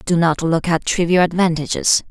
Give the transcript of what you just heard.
Do not look at trivial advantages.